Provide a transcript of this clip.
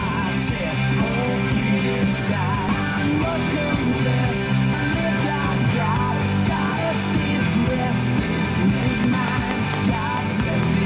(no speech)